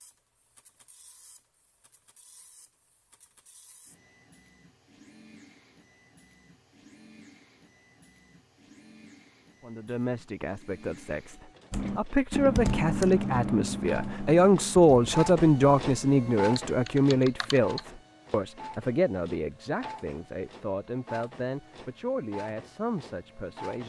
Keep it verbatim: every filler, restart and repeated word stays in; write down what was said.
On the domestic aspect of sex. A picture of the Catholic atmosphere, a young soul shut up in darkness and ignorance to accumulate filth. Of course, I forget now the exact things I thought and felt then, but surely I had some such persuasion.